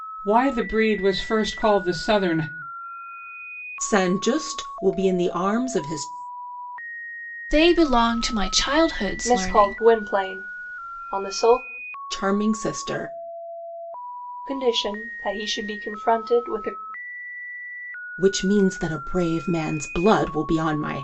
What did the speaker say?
Why the breed was first called the Southern. Saint Just will be in the arms of his. They belong to my childhood's learning. Miscalled Gwynplaine. On the sole charming sister. Condition that he should be confronted with a. Which means that a brave man's blood will be on my